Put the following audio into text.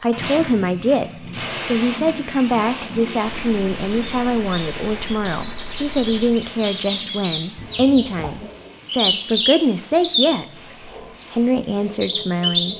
I told him I did, so he said to come back this afternoon anytime I wanted, or tomorrow. He said he didn't care just when, anytime. Said, for goodness sake, yes. Henry answered, smiling.